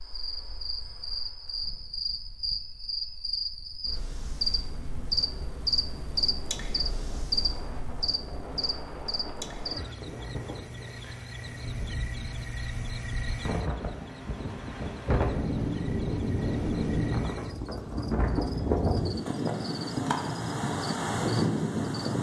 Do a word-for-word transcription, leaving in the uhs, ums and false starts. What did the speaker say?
(no speech)